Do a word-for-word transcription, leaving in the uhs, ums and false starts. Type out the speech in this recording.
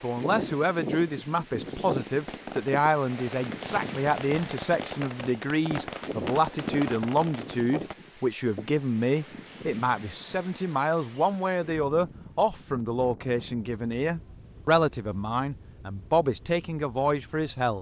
So unless whoever drew this map is positive that the island is exactly at the intersection of the degrees of latitude and longitude which you have given me, it might be seventy miles one way or the other off from the location given here. Relative of mine, and Bob is taking a voyage for his health.